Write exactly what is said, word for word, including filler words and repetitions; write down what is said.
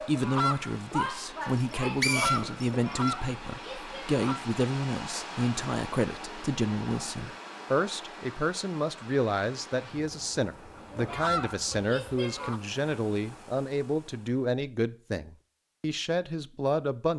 Even the writer of this, when he cabled the mechanics of the event to his paper, gave, with everyone else, the entire credit to General Wilson. First, a person must realize that he is a sinner, the kind of a sinner who is congenitally unable to do any good thing. He shed his blood abundantly.